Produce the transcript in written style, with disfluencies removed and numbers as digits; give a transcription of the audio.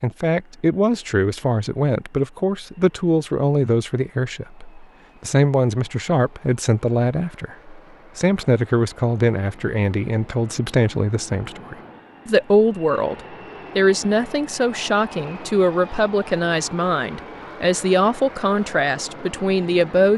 In fact, it was true as far as it went, but of course the tools were only those for the airship, the same ones Mr. Sharp had sent the lad after. Sam Snedeker was called in after Andy and told substantially the same story. The old world. There is nothing so shocking to a Republicanized mind as the awful contrast between the abode